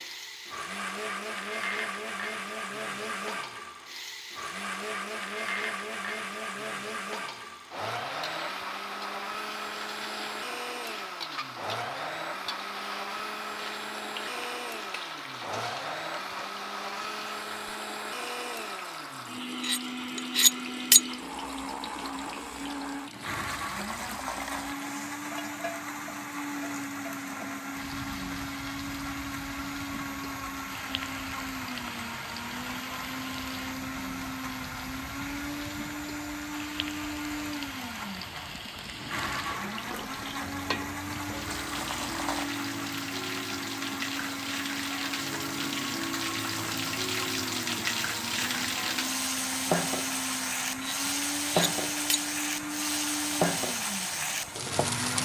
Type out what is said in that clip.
(no speech)